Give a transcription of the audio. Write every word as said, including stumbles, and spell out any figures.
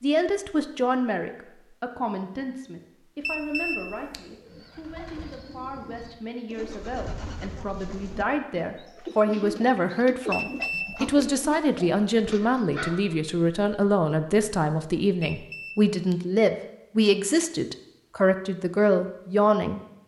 The eldest was John Merrick, a common tinsmith, if I remember rightly, who went into the far west many years ago and probably died there, for he was never heard from. It was decidedly ungentlemanly to leave you to return alone at this time of the evening. We didn't live, we existed, corrected the girl, yawning.